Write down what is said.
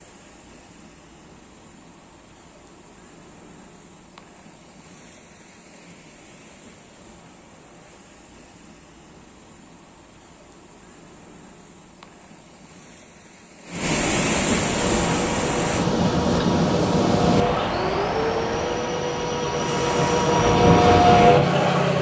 (no speech)